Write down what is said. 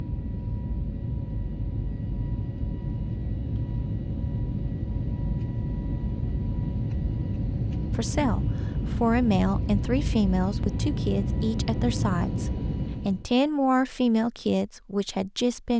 For sale, 4 male and 3 females with 2 kids each at their sides, and 10 more female kids which had just been